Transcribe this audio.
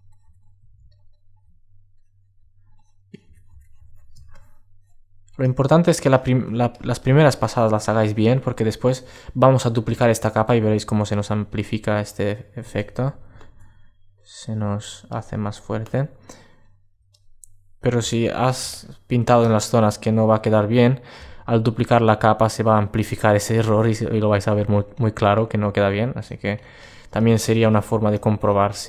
Lo importante es que las primeras pasadas las hagáis bien, porque después vamos a duplicar esta capa y veréis cómo se nos amplifica este efecto. Se nos hace más fuerte. Pero si has pintado en las zonas que no va a quedar bien, al duplicar la capa se va a amplificar ese error y lo vais a ver muy claro que no queda bien. Así que también sería una forma de comprobar